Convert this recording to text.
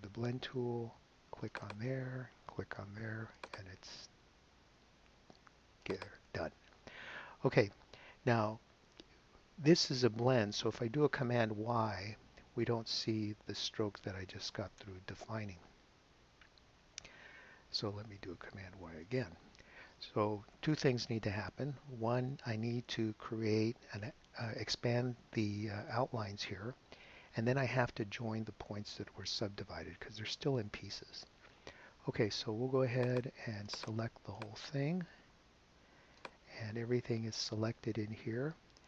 the blend tool, click on there, and it's done. Okay, now this is a blend, so if I do a Command Y, we don't see the stroke that I just got through defining. So let me do a Command Y again. So two things need to happen. One, I need to create and expand the outlines here, and then I have to join the points that were subdivided because they're still in pieces. Okay, so we'll go ahead and select the whole thing, and everything is selected in here.